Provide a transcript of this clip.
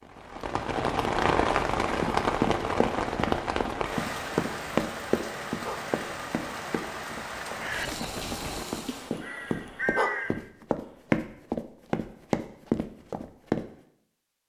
(no speech)